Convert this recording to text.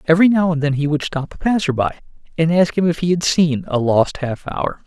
Every now and then he would stop a passerby and ask him if he had seen a lost half hour.